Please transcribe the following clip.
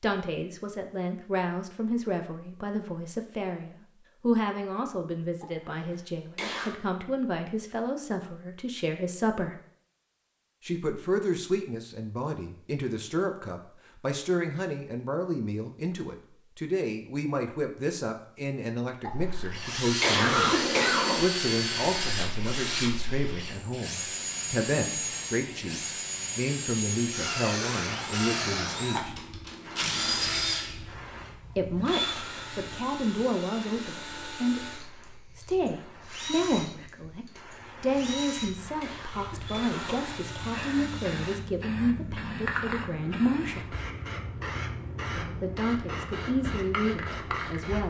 Dantès was at length roused from his reverie by the voice of Faria, who, having also been visited by his jailer, had come to invite his fellow sufferer to share his supper. She put further sweetness and body into the stirrup cup by stirring honey and barley meal into it. Today we might whip this up in an electric mixer to toast the meal. Switzerland also has another cheese favorite at home, Tabet grape cheese, named from the Neuchâtel wine in which it is aged. It might, but cabin door was open, and stay, now I recollect, Danglars himself passed by just as Captain Leclere was giving me the packet for the Grand Marshal. But Dantès could easily read it, as well